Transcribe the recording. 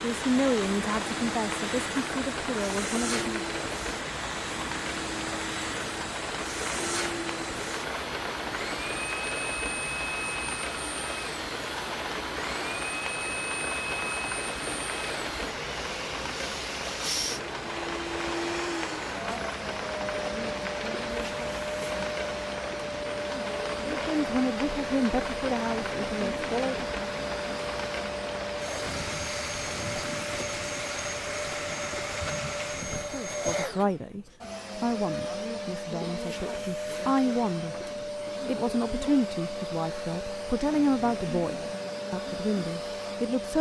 was humiliating to have to confess that this conceit of Peter was one of his own. When het boek weer een beter voor de huis is en het vol. For the Friday, I wonder, Mr. Darling said quickly. I wonder. It was an opportunity, his wife said, for telling him about the boy. Out the window, it looked so